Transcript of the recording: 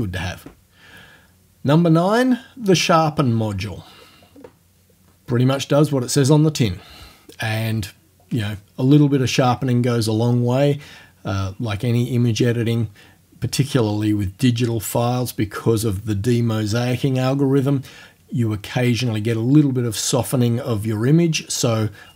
Good to have. Number 9, the Sharpen module. Pretty much does what it says on the tin. And, you know, a little bit of sharpening goes a long way, like any image editing, particularly with digital files because of the demosaicing algorithm. You occasionally get a little bit of softening of your image, so